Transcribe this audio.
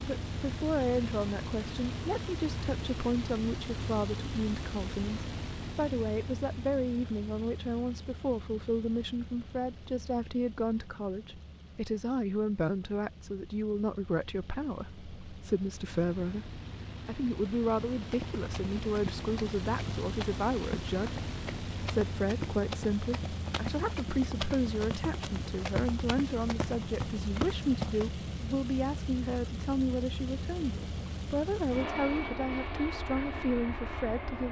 But before I enter on that question, let me just touch a point on which your father took me into confidence. By the way, it was that very evening on which I once before fulfilled a mission from Fred, just after he had gone to college." "It is I who am bound to act so that you will not regret your power," said Mr. Fairbrother. "I think it would be rather ridiculous in me to urge scruples of that sort as if I were a judge," said Fred, quite simply. "I shall have to presuppose your attachment to her, and to enter on the subject as you wish me to do, will be asking her to tell me whether she returns it. Brother, I will tell you that I have too strong a feeling for Fred to give